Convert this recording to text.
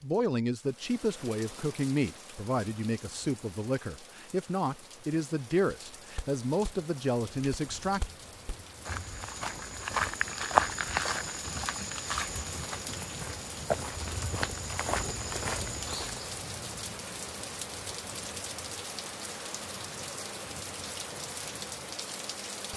Boiling is the cheapest way of cooking meat, provided you make a soup of the liquor. If not, it is the dearest, as most of the gelatin is extracted.